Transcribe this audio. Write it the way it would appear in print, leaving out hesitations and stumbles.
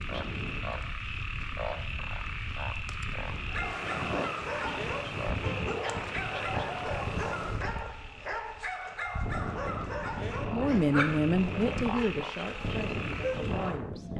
More men and women went to hear the sharp cracking of the wires.